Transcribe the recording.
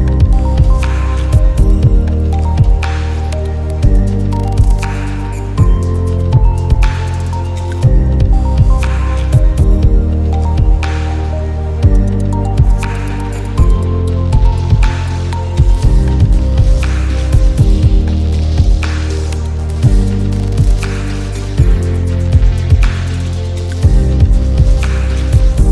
(no speech)